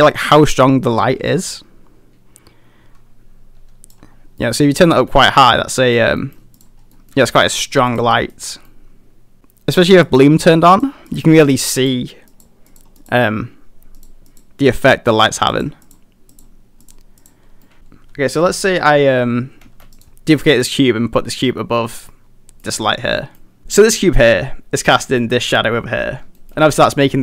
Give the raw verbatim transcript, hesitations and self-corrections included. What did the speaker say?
like how strong the light is. Yeah, so if you turn that up quite high, that's a um, yeah, it's quite a strong light. Especially if bloom turned on, you can really see um, the effect the light's having. Okay, so let's say I um, duplicate this cube and put this cube above this light here. So this cube here is casting this shadow over here, and obviously that's making